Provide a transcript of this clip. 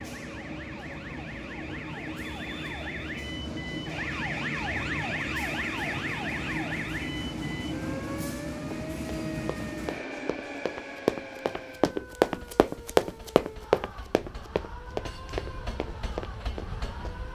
(no speech)